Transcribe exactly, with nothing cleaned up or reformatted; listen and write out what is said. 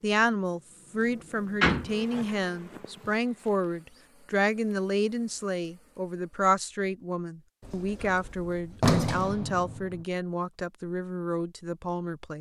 The animal, freed from her detaining hand, sprang forward, dragging the laden sleigh over the prostrate woman. A week afterward, when Alan Telford again walked up the river road to the Palmer place,